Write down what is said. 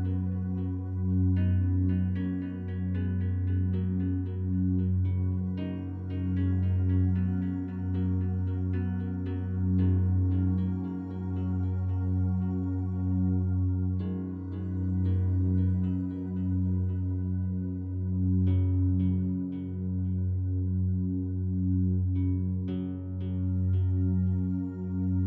(no speech)